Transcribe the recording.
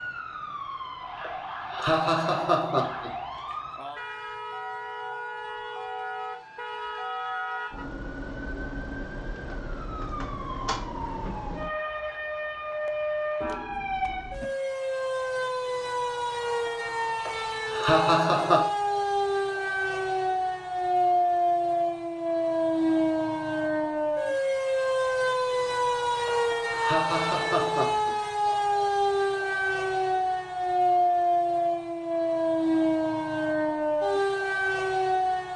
(no speech)